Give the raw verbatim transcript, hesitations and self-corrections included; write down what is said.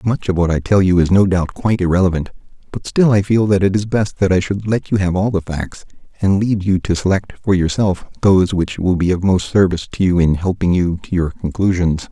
Much of what I tell you is no doubt quite irrelevant, but still I feel that it is best that I should let you have all the facts, and lead you to select for yourself those which will be of most service to you in helping you to your conclusions.